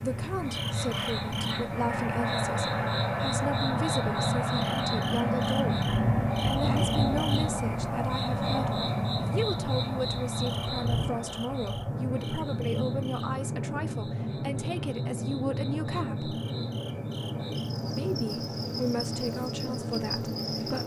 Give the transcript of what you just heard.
"The Count," said Hubert, with laughing emphasis, "has not been visible since he entered yonder door, and there has been no message that I have heard of. If you were told you were to receive permafrost tomorrow, you would probably open your eyes a trifle and take it as you would a new cap." "Maybe we must take our chance for that, but